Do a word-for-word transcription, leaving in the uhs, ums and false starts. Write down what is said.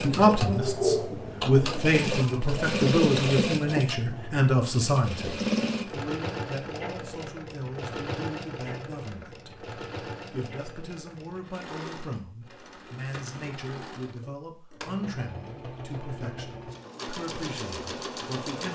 optimists with faith in the perfectibility of human nature and of society believe that all social ills are due to bad government. If despotism were but overthrown, man's nature would develop untrammeled to perfection, to appreciate what the